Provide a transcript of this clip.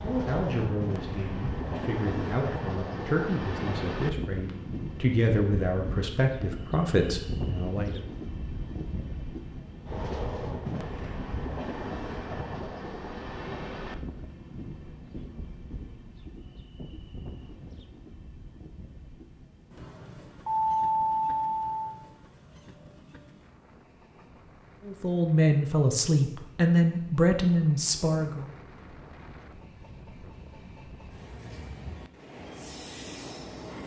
How eligible is the figuring the outcome of the turkey business at this rate, together with our prospective profits in a light? Both old men fell asleep, and then Breton and Spargo.